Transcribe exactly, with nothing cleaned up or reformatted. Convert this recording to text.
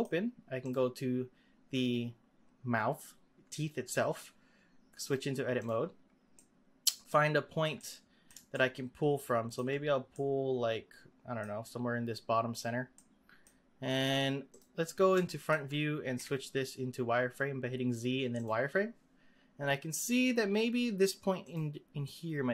open, I can go to the mouth, teeth itself, switch into edit mode, find a point that I can pull from. So maybe I'll pull like, I don't know, somewhere in this bottom center. And let's go into front view and switch this into wireframe by hitting Z and then wireframe. And I can see that maybe this point in, in here might